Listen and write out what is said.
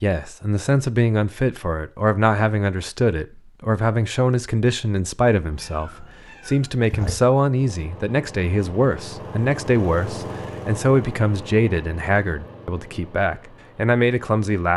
Yes, and the sense of being unfit for it, or of not having understood it, or of having shown his condition in spite of himself, seems to make him so uneasy that next day he is worse, and next day worse, and so he becomes jaded and haggard, able to keep back. And I made a clumsy laugh